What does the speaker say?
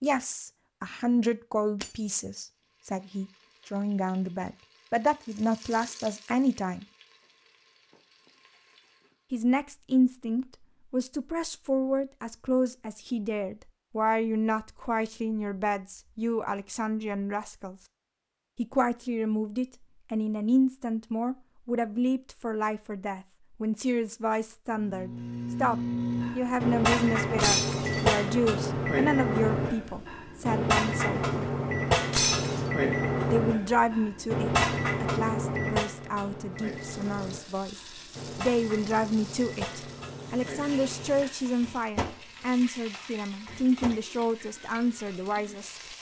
Yes, 100 gold pieces, said he, throwing down the bag. But that would not last us any time. His next instinct was to press forward as close as he dared. Why are you not quietly in your beds, you Alexandrian rascals? He quietly removed it, and in an instant more would have leaped for life or death, when Cyril's voice thundered, "Stop! You have no business with us. We are Jews, and none of your people," said one soldier. "They will drive me to it," at last burst out a deep, sonorous voice. "They will drive me to it." "Alexander's church is on fire," answered Philammon, thinking the shortest answer the wisest.